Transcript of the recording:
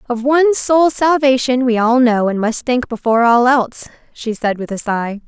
Of one's soul's salvation we all know and must think before all else, she said with a sigh.